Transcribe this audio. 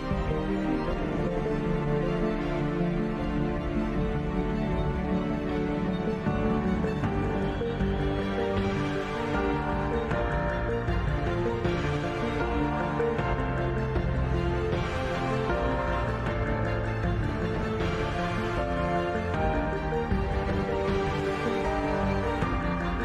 (no speech)